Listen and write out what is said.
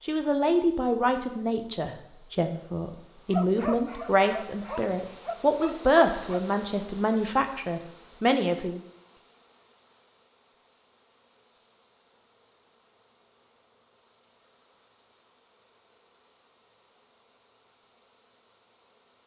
She was a lady by right of nature, Jem thought, in movement, grace, and spirit. What was birth to a Manchester manufacturer, many of whom